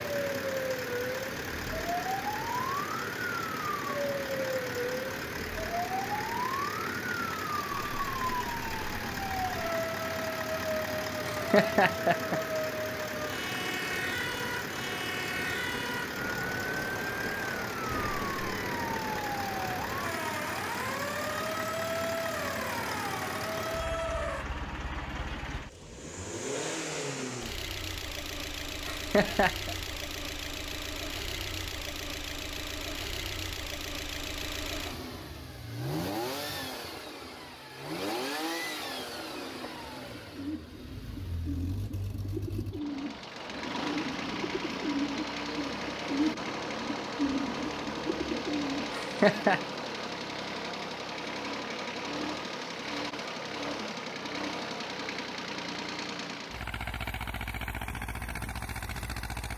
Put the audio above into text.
(no speech)